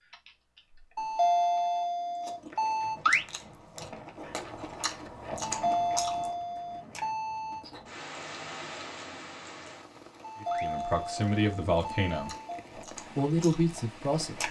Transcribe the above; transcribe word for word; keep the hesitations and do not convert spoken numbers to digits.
In proximity of the volcano. Four little bits of gossip